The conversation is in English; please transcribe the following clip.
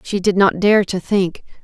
She did not dare to think,